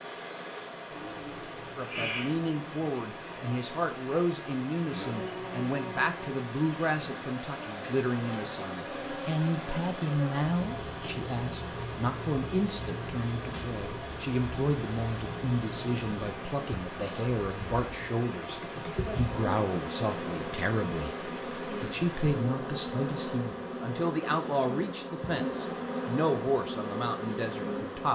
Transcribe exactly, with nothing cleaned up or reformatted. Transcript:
Of leaning forward, and his heart rose in unison and went back to the blue grass of Kentucky glittering in the sun. "Can you pat him now?" she asked, not for an instant turning to go. She employed the moment of indecision by plucking at the hair of Bart's shoulders. He growled softly, terribly, but she paid not the slightest heed. Until the outlaw reached the fence, no horse on the mountain desert could top